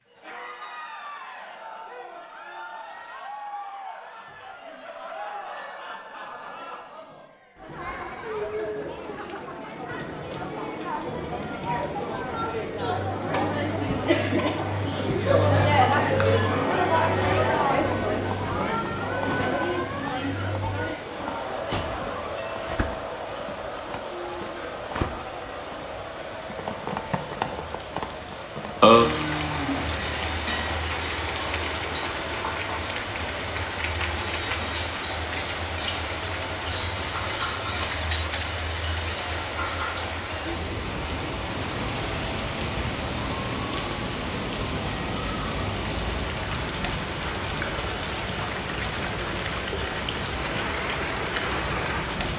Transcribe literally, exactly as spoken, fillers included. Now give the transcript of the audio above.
Uh,